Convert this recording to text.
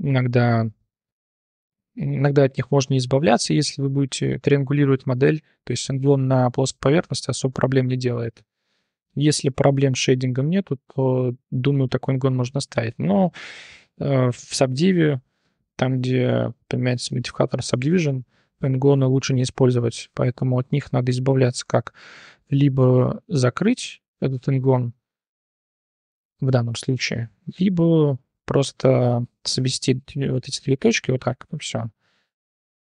Иногда от них можно избавляться, если вы будете триангулировать модель, то есть уклон на плоской поверхности особо проблем не делает. Если проблем с шейдингом нету, то, думаю, такой уклон можно оставить. Но в Subdiv, там, где применяется модификатор Subdivision, уклоны лучше не использовать, поэтому от них надо избавляться как либо закрыть этот уклон в данном случае, либо просто совместить вот эти две точки вот так, и все.